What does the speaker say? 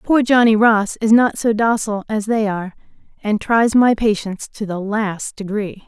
Poor Johnny Ross is not so docile as they are, and tries my patience to the last degree.